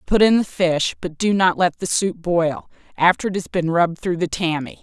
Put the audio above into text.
Put in the fish, but do not let the soup boil after it has been rubbed through the tammy.